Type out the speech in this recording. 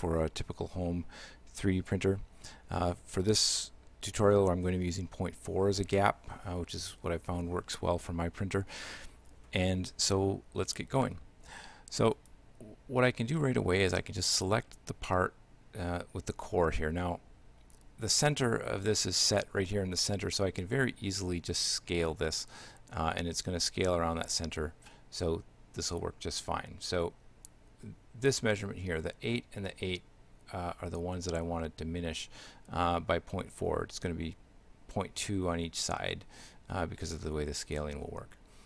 for a typical home 3D printer. For this tutorial, I'm going to be using 0.4 as a gap, which is what I found works well for my printer. And so let's get going. So what I can do right away is I can just select the part with the core here. Now the center of this is set right here in the center, so I can very easily just scale this and it's going to scale around that center, so this will work just fine. So this measurement here, the 8 and the 8 are the ones that I want to diminish by 0.4. It's going to be 0.2 on each side because of the way the scaling will work.